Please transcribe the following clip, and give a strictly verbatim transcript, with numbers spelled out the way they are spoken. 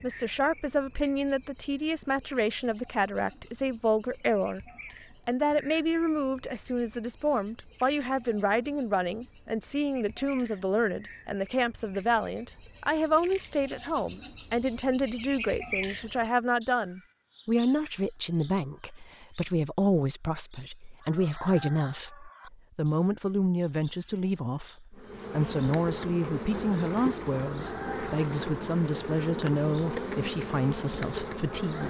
Mister Sharp is of opinion that the tedious maturation of the cataract is a vulgar error, and that it may be removed as soon as it is formed, while you have been riding and running, and seeing the tombs of the learned, and the camps of the valiant. I have only stayed at home, and intended to do great things which I have not done. We are not rich in the bank, but we have always prospered, and we have quite enough. The moment Volumnia ventures to leave off, and sonorously repeating her last words, begs with some displeasure to know if she finds herself fatigued.